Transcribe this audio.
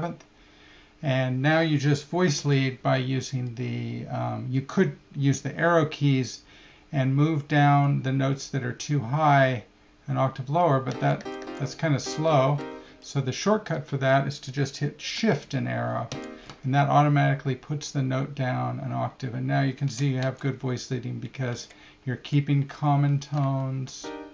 And now you just voice lead by using the, you could use the arrow keys and move down the notes that are too high an octave lower, but that's kind of slow. So the shortcut for that is to just hit Shift and arrow, and that automatically puts the note down an octave. And now you can see you have good voice leading because you're keeping common tones.